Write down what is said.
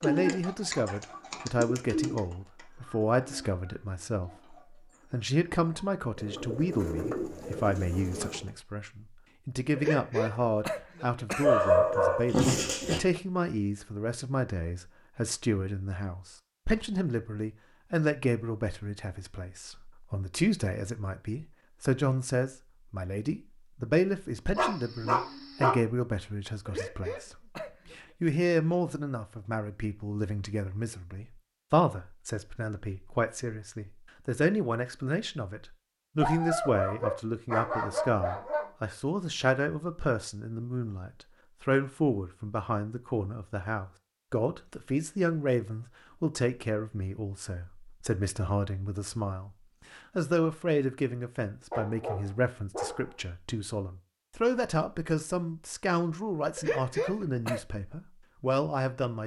My lady had discovered that I was getting old before I discovered it myself, and she had come to my cottage to wheedle me, if I may use such an expression, into giving up my hard out-of-door work as a bailiff and taking my ease for the rest of my days as steward in the house. Pension him liberally, and let Gabriel Betteridge have his place. On the Tuesday, as it might be, Sir John says, "My lady, the bailiff is pensioned liberally, and Gabriel Betteridge has got his place. You hear more than enough of married people living together miserably." "Father," says Penelope, quite seriously, "there's only one explanation of it." Looking this way, after looking up at the sky, I saw the shadow of a person in the moonlight, thrown forward from behind the corner of the house. "God, that feeds the young ravens, will take care of me also," said Mr. Harding with a smile, as though afraid of giving offence by making his reference to Scripture too solemn. "Throw that up because some scoundrel writes an article in a newspaper? Well, I have done my